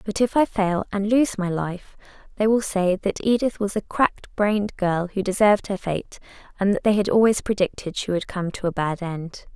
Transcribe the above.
But if I fail and lose my life, they will say that Edith was a cracked-brained girl who deserved her fate, and that they had always predicted she would come to a bad end.